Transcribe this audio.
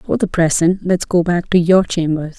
For the present, let's go back to your chambers.